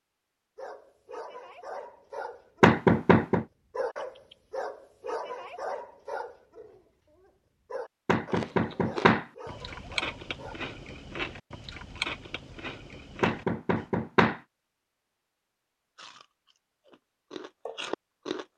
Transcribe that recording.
(no speech)